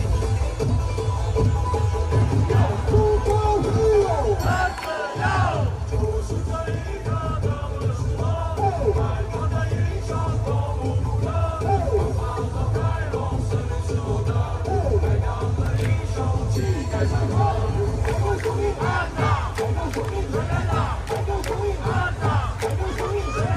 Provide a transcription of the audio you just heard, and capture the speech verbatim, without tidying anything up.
(no speech)